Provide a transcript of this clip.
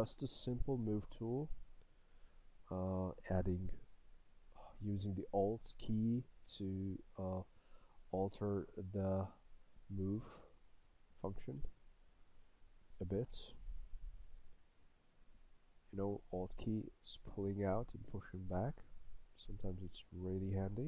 Just a simple move tool, using the Alt key to alter the move function a bit. You know, Alt key is pulling out and pushing back. Sometimes it's really handy.